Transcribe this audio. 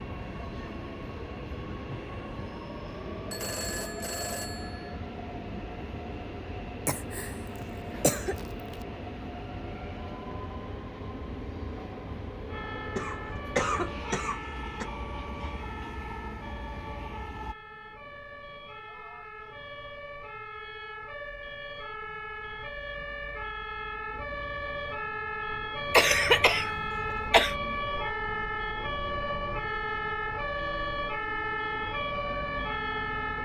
(no speech)